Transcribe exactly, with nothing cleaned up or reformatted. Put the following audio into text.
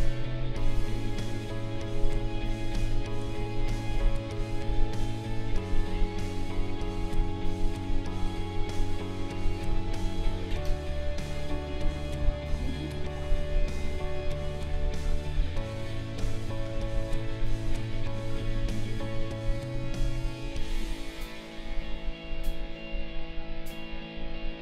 (no speech)